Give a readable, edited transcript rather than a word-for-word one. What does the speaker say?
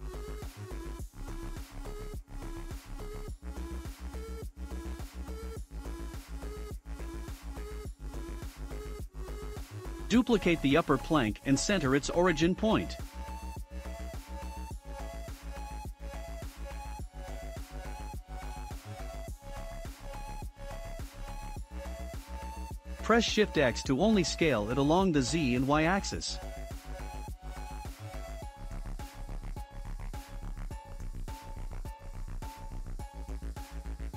Duplicate the upper plank and center its origin point. Press Shift-X to only scale it along the Z and Y axis.